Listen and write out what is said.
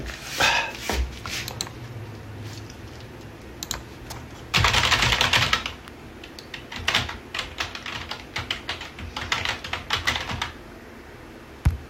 (no speech)